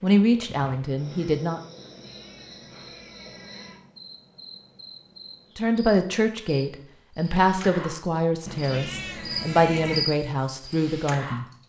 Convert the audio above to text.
When he reached Allington, he did not turned by the church gate and passed over the squire's terrace, and by the end of the great house through the garden.